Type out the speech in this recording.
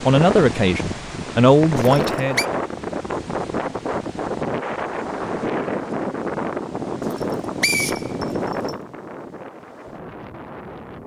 On another occasion, an old white-haired